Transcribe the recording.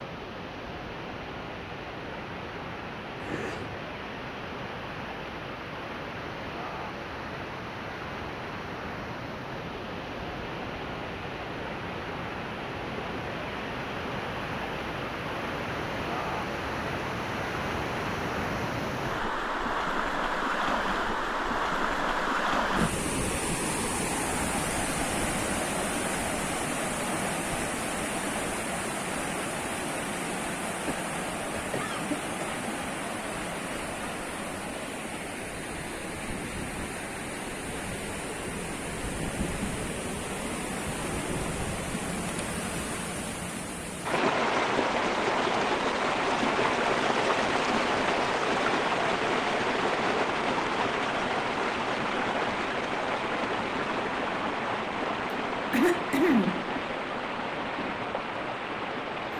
(no speech)